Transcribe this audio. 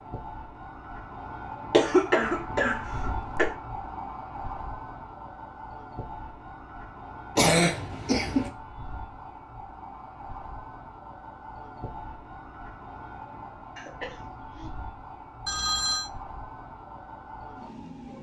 (no speech)